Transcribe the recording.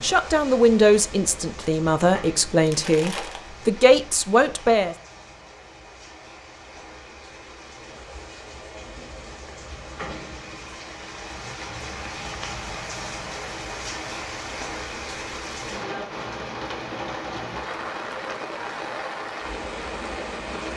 "Shut down the windows instantly, Mother," explained he. "The gates won't bear."